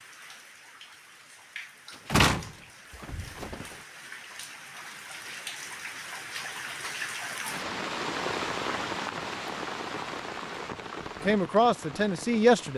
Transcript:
Came across the Tennessee yesterday.